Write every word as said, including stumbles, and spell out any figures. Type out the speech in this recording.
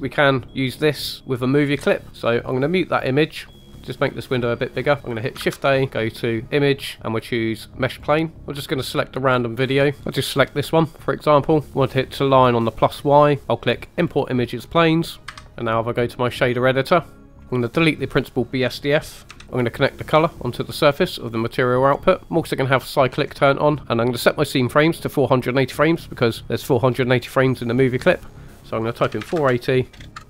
we can use this with a movie clip. So I'm going to mute that image. Just make this window a bit bigger. I'm going to hit Shift A, go to Image, and we'll choose Mesh Plane. We're just going to select a random video. I'll just select this one, for example. I want it to line on the plus Y. I'll click Import Images Planes. And now if I go to my shader editor, I'm going to delete the principal B S D F. I'm going to connect the colour onto the surface of the material output. I'm also going to have cyclic turned on, and I'm going to set my scene frames to four hundred eighty frames because there's four hundred eighty frames in the movie clip. So I'm going to type in four eighty,